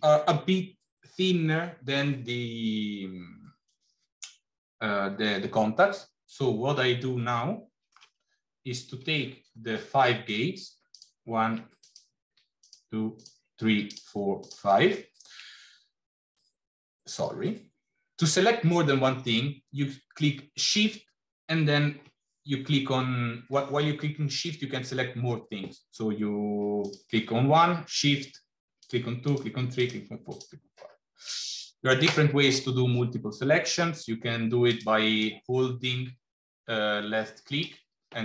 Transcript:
a bit thinner than the contacts. So what I do now is to take the 5 gates, 1, 2, 3, 4, 5. Sorry. To select more than one thing, you click Shift and then you click on, while you're clicking Shift, you can select more things. So you click on 1, Shift, click on 2, click on 3, click on 4, click on 5. There are different ways to do multiple selections. You can do it by holding left click